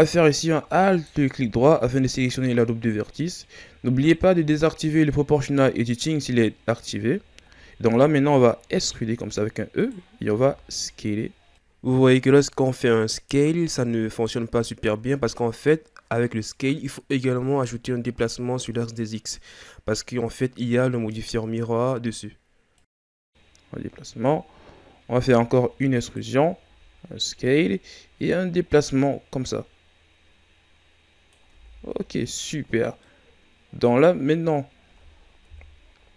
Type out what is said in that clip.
On va faire ici un Alt et clic droit afin de sélectionner la loupe de vertice. N'oubliez pas de désactiver le Proportional Editing s'il est activé. Donc là maintenant on va extruder comme ça avec un E et on va scaler. Vous voyez que lorsqu'on fait un scale, ça ne fonctionne pas super bien parce qu'en fait avec le scale, il faut également ajouter un déplacement sur l'axe des X parce qu'en fait il y a le modifier miroir dessus. Un déplacement, on va faire encore une extrusion, un scale et un déplacement comme ça. Ok, super. Donc là, maintenant,